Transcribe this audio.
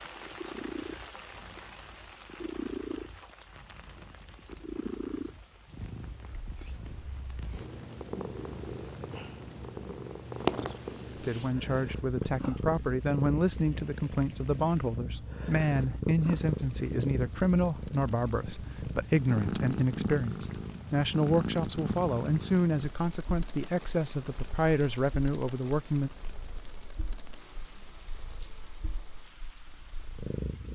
Did when charged with attacking property than when listening to the complaints of the bondholders. Man, in his infancy, is neither criminal nor barbarous, but ignorant and inexperienced. National workshops will follow, and soon, as a consequence, the excess of the proprietor's revenue over the workingman...